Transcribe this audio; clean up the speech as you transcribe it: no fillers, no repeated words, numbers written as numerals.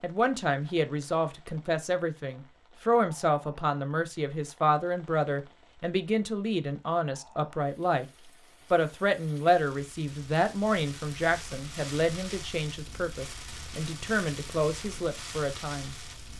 At one time he had resolved to confess everything, throw himself upon the mercy of his father and brother, and begin to lead an honest, upright life. But a threatening letter received that morning from Jackson had led him to change his purpose and determine to close his lips for a time.